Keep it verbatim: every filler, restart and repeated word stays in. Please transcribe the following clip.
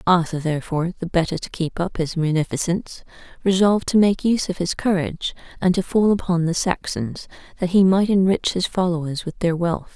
Arthur, therefore, the better to keep up his munificence, resolved to make use of his courage, and to fall upon the Saxons, that he might enrich his followers with their wealth.